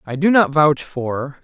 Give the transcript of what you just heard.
I do not vouch for